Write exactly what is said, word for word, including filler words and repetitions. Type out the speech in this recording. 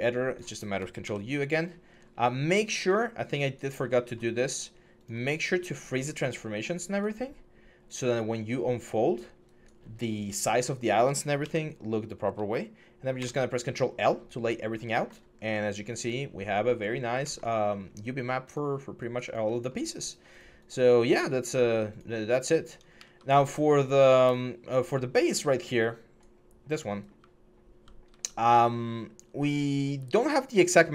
editor. It's just a matter of Control U again. Uh, make sure, I think I did forgot to do this, make sure to freeze the transformations and everything, so that when you unfold, the size of the islands and everything look the proper way. And then we're just going to press Control L to lay everything out. And as you can see, we have a very nice um, U V map for, for pretty much all of the pieces. So yeah, that's uh, that's it. Now for the um, uh, for the base right here, this one, um, we don't have the exact